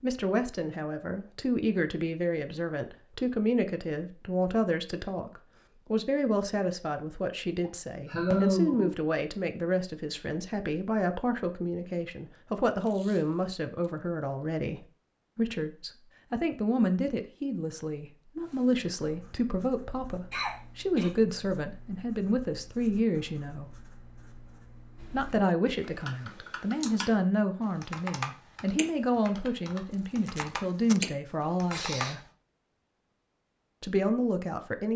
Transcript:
Mr. Weston, however, too eager to be very observant, too communicative to want others to talk, was very well satisfied with what she did say, and soon moved away to make the rest of his friends happy by a partial communication of what the whole room must have overheard already. Richards: "I think the woman did it heedlessly, not maliciously, to provoke papa. She was a good servant, and had been with us 3 years, you know. Not that I wish it to come out. The man has done no harm to me, and he may go on poaching with impunity till doomsday for all I care." To be on the lookout for any